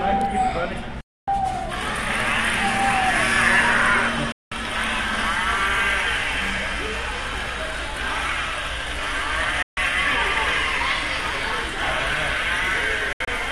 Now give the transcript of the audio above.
(no speech)